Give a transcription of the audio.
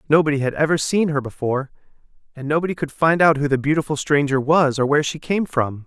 Nobody had ever seen her before, and nobody could find out who the beautiful stranger was or where she came from.